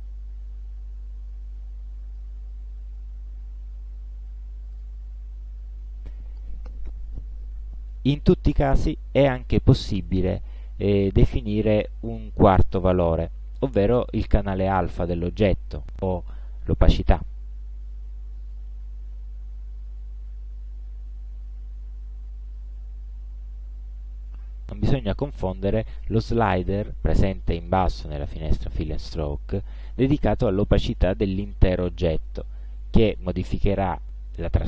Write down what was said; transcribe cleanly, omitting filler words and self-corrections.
In tutti i casi è anche possibile definire un quarto valore, ovvero il canale alfa dell'oggetto o l'opacità. Non bisogna confondere lo slider presente in basso nella finestra Fill and Stroke dedicato all'opacità dell'intero oggetto, che modificherà la trasparenza